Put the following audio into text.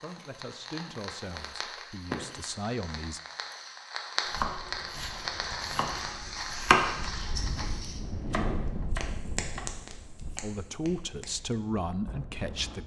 Don't let us stint ourselves, he used to say on these. The tortoise to run and catch the